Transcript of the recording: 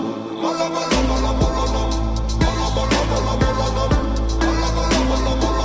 (no speech)